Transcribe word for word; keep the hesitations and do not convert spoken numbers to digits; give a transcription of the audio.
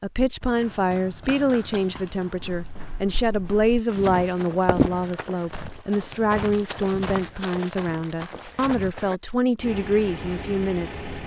A pitch pine fire speedily changed the temperature and shed a blaze of light on the wild lava slope and the straggling storm-bent pines around us. The thermometer fell twenty-two degrees in a few minutes,